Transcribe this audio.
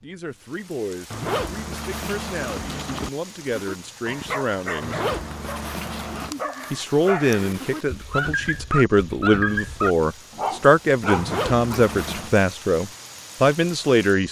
These are three boys, three distinct personalities who've been lumped together in strange surroundings. He strolled in and kicked at the crumpled sheets of paper that littered the floor, stark evidence of Tom's efforts to fast row. 5 minutes later, he